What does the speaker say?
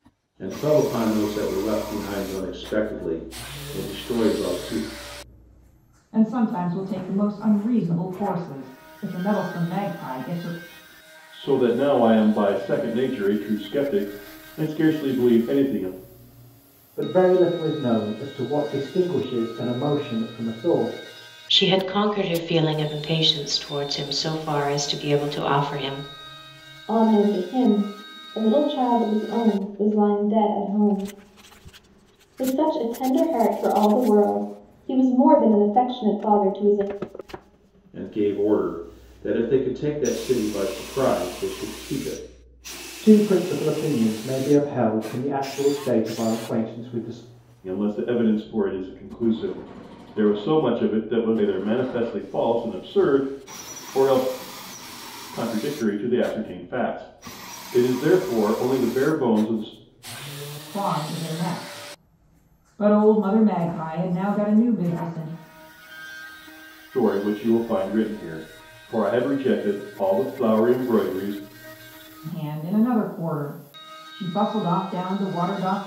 And fell upon those that were left behind unexpectedly and destroyed about 2. And sometimes we'll take the most unreasonable courses if a meddlesome magpie gets a... So that now I am by second nature a true skeptic, and scarcely believe anything of it. But very little is known as to what distinguishes an emotion from a thought. She had conquered her feeling of impatience towards him so far as to be able to offer him. Unknown to him, the little child of his own was lying dead at home. With such a tender heart for all the world, he was more than an affectionate father to his... And gave order that if they could take that city by surprise, they should keep it. 2 principal opinions may be upheld from the actual state of our acquaintance with this. Unless the evidence for it is conclusive. There was so much of it that was either manifestly false and absurd, or else contradictory to the ascertained facts. It is therefore only the bare bones of the spawn in their nest. But old Mother Magpie had now got a new business in story which you will find written here, for I have rejected all the flowery embroideries. And in another quarter, she bustled off down to Waterdock